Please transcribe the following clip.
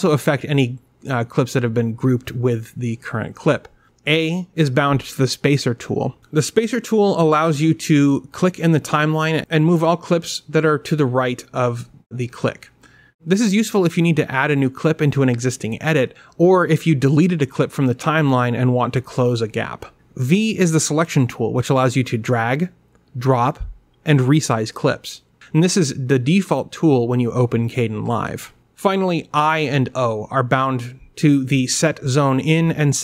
affect any clips that have been grouped with the current clip. A is bound to the spacer tool. The spacer tool allows you to click in the timeline and move all clips that are to the right of the click. This is useful if you need to add a new clip into an existing edit, or if you deleted a clip from the timeline and want to close a gap. V is the selection tool, which allows you to drag, drop, and resize clips. And this is the default tool when you open Kdenlive. Finally, I and O are bound to the set zone in and